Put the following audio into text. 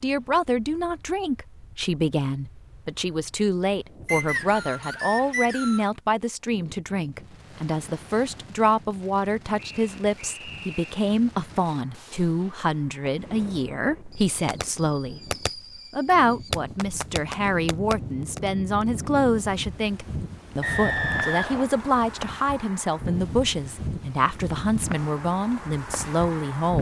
"Dear brother, do not drink," she began. But she was too late, for her brother had already knelt by the stream to drink, and as the first drop of water touched his lips, he became a fawn. 200 a year, he said slowly. "About what Mr. Harry Wharton spends on his clothes, I should think." The foot, so that he was obliged to hide himself in the bushes, and after the huntsmen were gone, limped slowly home.